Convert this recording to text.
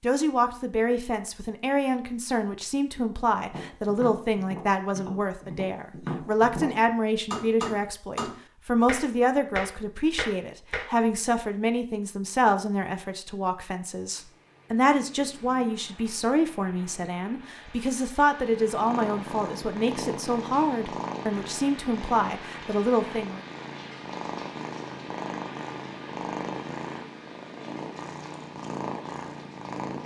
Josie walked the berry fence with an airy unconcern which seemed to imply that a little thing like that wasn't worth a dare. Reluctant admiration greeted her exploit, for most of the other girls could appreciate it, having suffered many things themselves in their efforts to walk fences. "And that is just why you should be sorry for me," said Anne, "because the thought that it is all my own fault is what makes it so hard," and which seemed to imply that a little thing